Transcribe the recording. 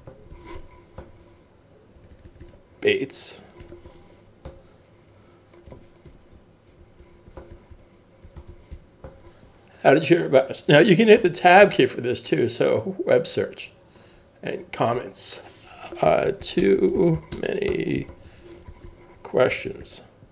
Bates. How did you hear about us? Now you can hit the tab key for this too. So web search and comments. Too many questions.